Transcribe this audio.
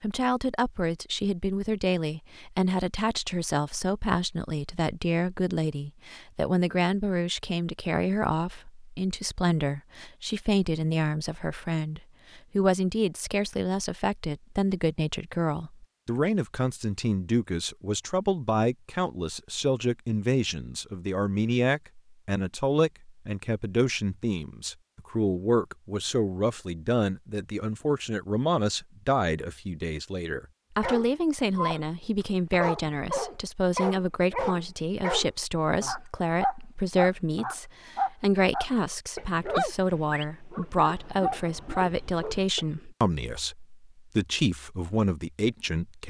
From childhood upwards she had been with her daily, and had attached herself so passionately to that dear good lady, that when the grand barouche came to carry her off into splendour, she fainted in the arms of her friend, who was indeed scarcely less affected than the good-natured girl. The reign of Constantine Ducas was troubled by countless Seljuk invasions of the Armeniac, Anatolic, and Cappadocian themes. The cruel work was so roughly done that the unfortunate Romanus died a few days later. After leaving St. Helena, he became very generous, disposing of a great quantity of ship's stores, claret, preserved meats, and great casks packed with soda water, brought out for his private delectation. Omnius, the chief of one of the ancient